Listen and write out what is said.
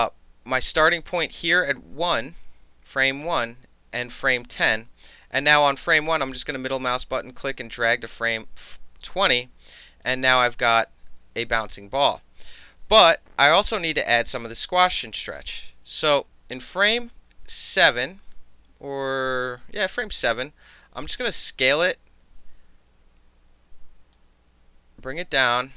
my starting point here at frame 1 and frame 10, and now on frame 1 I'm just going to middle mouse button click and drag to frame 20, and now I've got a bouncing ball. But I also need to add some of the squash and stretch. So in frame 7, frame 7, I'm just going to scale it, bring it down,